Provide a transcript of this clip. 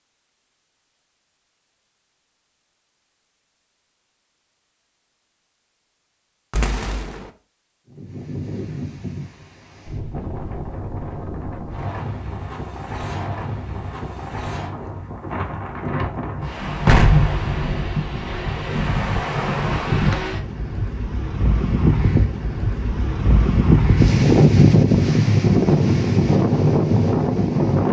(no speech)